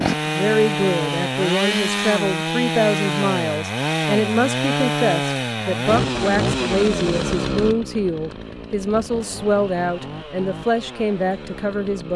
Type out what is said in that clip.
Very good, after one has traveled 3,000 miles, and it must be confessed that Buck waxed lazy as his wounds healed, his muscles swelled out, and the flesh came back to cover his bones.